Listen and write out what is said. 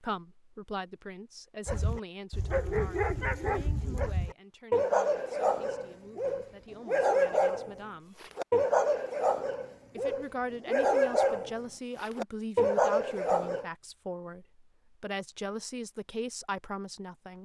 "Come," replied the prince, as his only answer to the remark, hurrying him away and turning around with so hasty a movement that he almost ran against Madame. "If it regarded anything else but jealousy, I would believe you without your bringing facts forward. But as jealousy is the case, I promise nothing.